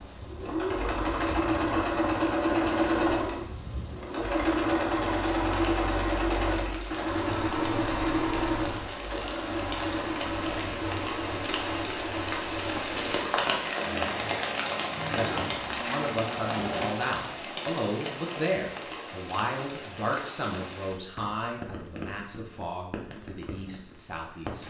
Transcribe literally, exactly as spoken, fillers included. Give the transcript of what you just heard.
One of us suddenly called out, "Hello, look there!" A wild, dark summit rose high out of the mass of fog to the east-southeast.